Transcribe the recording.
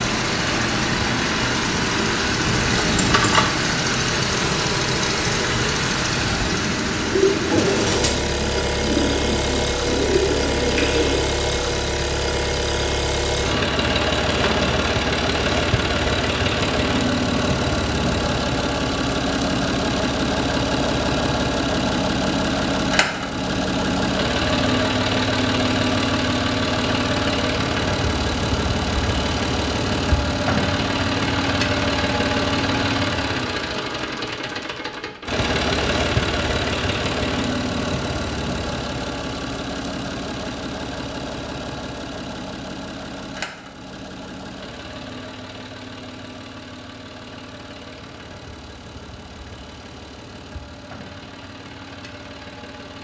(no speech)